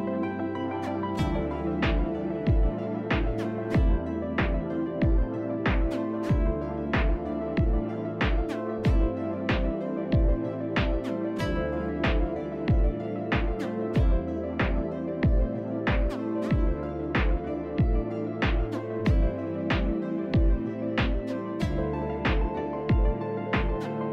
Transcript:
(no speech)